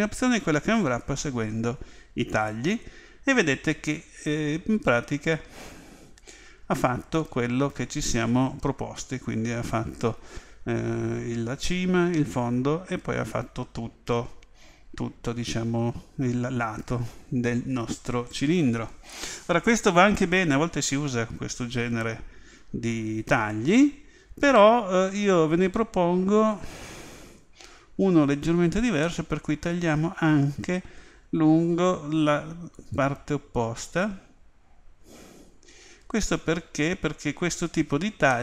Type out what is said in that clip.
opzione è quella che andrà proseguendo i tagli e vedete che in pratica ha fatto quello che ci siamo proposti, quindi ha fatto la cima, il fondo e poi ha fatto tutto diciamo il lato del nostro cilindro. Ora questo va anche bene, a volte si usa questo genere di tagli, però io ve ne propongo uno leggermente diverso, per cui tagliamo anche lungo la parte opposta. Questo perché questo tipo di taglio